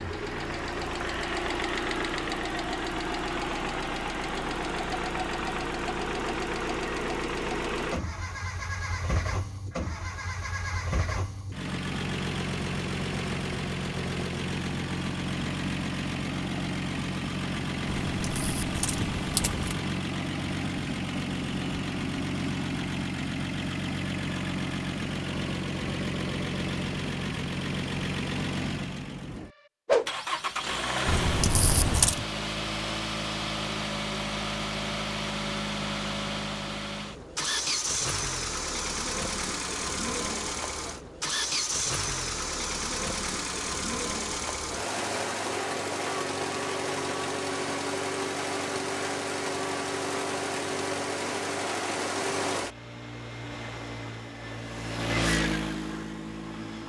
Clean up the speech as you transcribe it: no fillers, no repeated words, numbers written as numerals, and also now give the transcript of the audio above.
(no speech)